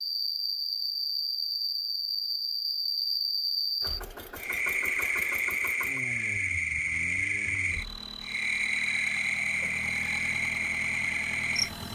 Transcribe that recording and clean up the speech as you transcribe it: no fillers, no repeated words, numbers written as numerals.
(no speech)